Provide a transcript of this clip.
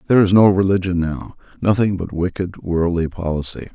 There is no religion now, nothing but wicked, worldly policy.